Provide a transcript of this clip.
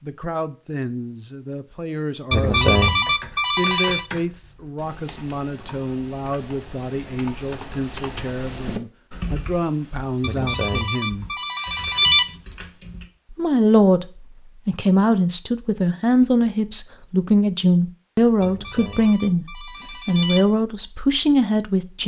The crowd thins. The players are in their faith's raucous monotone, loud with gaudy angel, tinsel cherubim. A drum pounds out the hymn. My lord, and came out and stood with her hands on her hips, looking at June. The railroad could bring it in, and the railroad was pushing ahead with